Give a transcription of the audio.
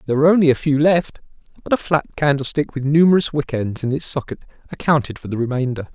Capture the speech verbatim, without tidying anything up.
There were only a few left, but a flat candlestick with numerous wick ends in its socket accounted for the remainder.